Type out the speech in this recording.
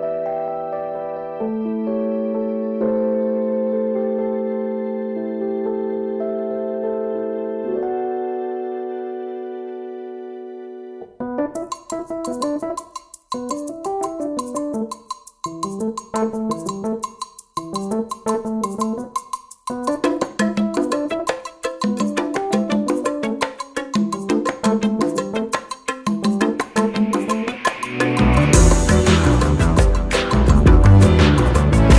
(no speech)